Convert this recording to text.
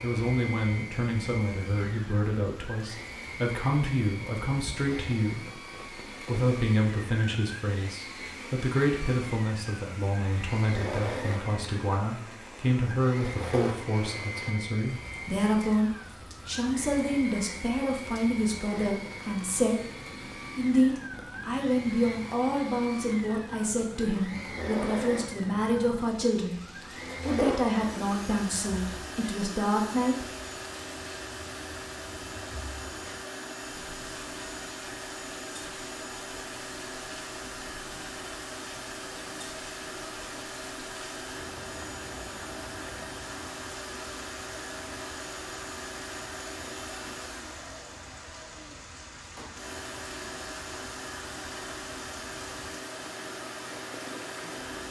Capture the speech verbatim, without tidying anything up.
It was only when, turning suddenly to her, he blurted out twice, "I've come to you, I've come straight to you," without being able to finish his phrase, that the great pitifulness of that lonely and tormented death in Costaguana came to her with the full force of its misery. Thereupon, Shams al-Din despaired of finding his brother and said, "Indeed, I went beyond all bounds in what I said to him with reference to the marriage of our children. Would that I had not done so. It was dark night."